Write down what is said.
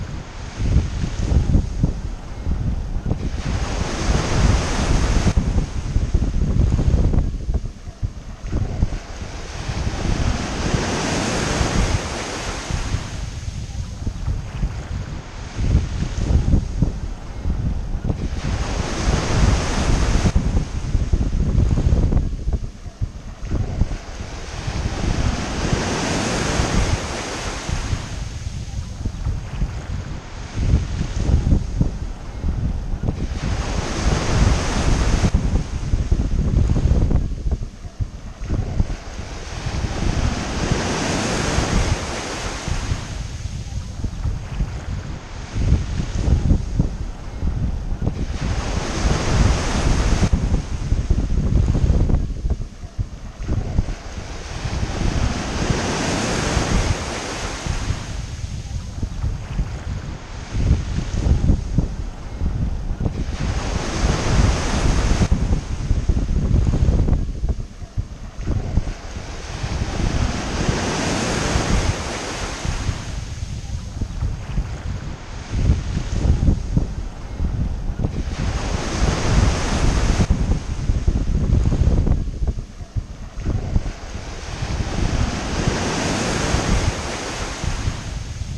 (no speech)